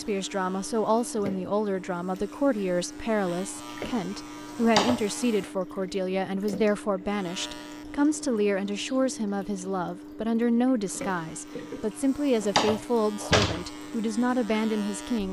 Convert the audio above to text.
Shakespeare's drama, so also in the older drama, the courtiers Perillus, Kent, who had interceded for Cordelia and was therefore banished, comes to Lear and assures him of his love, but under no disguise, but simply as a faithful old servant who does not abandon his king